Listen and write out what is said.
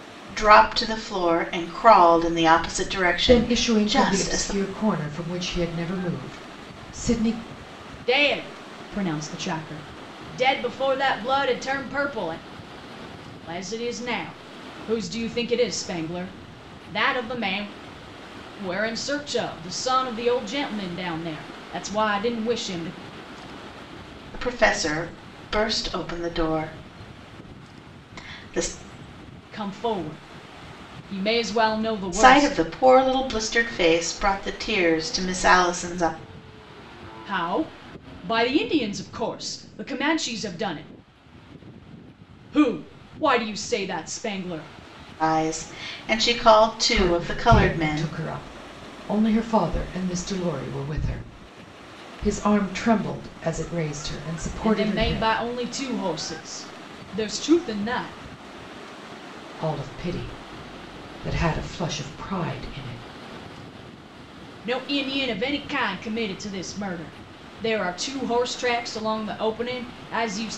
dropped to the floor and crawled in the opposite direction, then issuing from the obscure corner from which he had never moved. Sydney... Dead, pronounced the tracker. Dead before that blood had turned purple, as it is now. Whose do you think it is, Spangler? That of the man we're in search of, the son of the old gentleman down there. That's why I didn't wish him to... The professor burst open the door. Come forward. You may as well know the worst. Sight of the poor little blistered face brought the tears to Miss Allison's eyes. How? By the Indians, of course. The Comanches have done it. Who? Why do you say that, Spangler? And she called 2 of the colored men. Took her up. Only her father and Mr. Lorry were with her. His arm trembled as it raised her and supported her. And made by only 2 horses. There's truth in that. All of pity, that had a flush of pride in it. No Indian of any kind committed to this murder. There are 2 horse tracks along the opening, as you